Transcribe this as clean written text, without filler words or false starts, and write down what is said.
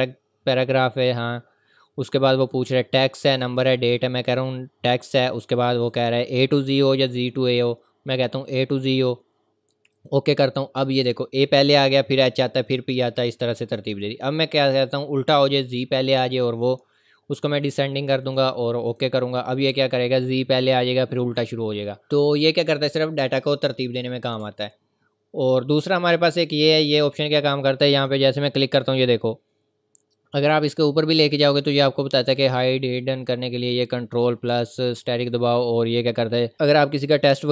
Paragraph है। हाँ, उसके बाद वो पूछ रहा है टेक्स्ट है, नंबर है, डेट है। मैं कह रहा हूँ टेक्स्ट है। उसके बाद वो कह रहा है A to Z हो या Z to A हो। मैं कहता हूँ A to Z हो। ओके करता हूँ। अब ये देखो A पहले आ गया, फिर H आता है, फिर P आता है, इस तरह से तरतीब दे दी। अब मैं क्या कहता हूँ उल्टा हो जाए, Z पहले आ जाए और वो उसको मैं डिसेंडिंग कर दूंगा और ओके करूँगा। अब ये क्या करेगा, Z पहले आ जाएगा, फिर उल्टा शुरू हो जाएगा। तो ये क्या करता है, सिर्फ डाटा को तरतीब देने में काम आता है। और दूसरा हमारे पास एक ये है, ये ऑप्शन क्या काम करता है, यहाँ पे जैसे मैं क्लिक करता हूँ, ये देखो अगर आप इसके ऊपर भी लेके जाओगे तो ये आपको बताता है कि हाइड हिडन करने के लिए ये कंट्रोल प्लस स्टैटिक दबाओ। और ये क्या करता है, अगर आप किसी का टेस्ट